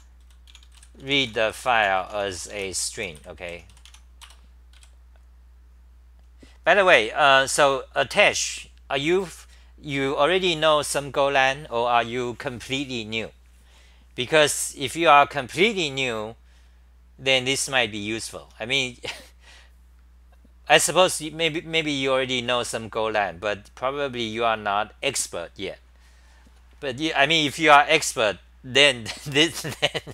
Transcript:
read the file as a string. Okay. By the way, so attach, are you already know some Golang, or are you completely new? Because if you are completely new, then this might be useful. I mean, I suppose maybe you already know some Golang, but probably you are not expert yet. But I mean, if you are expert, then